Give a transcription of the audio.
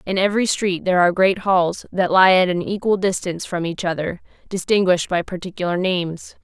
In every street there are great halls that lie at an equal distance from each other, distinguished by particular names.